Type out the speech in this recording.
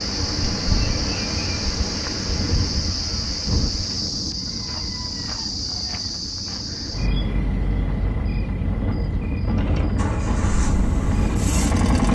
(no speech)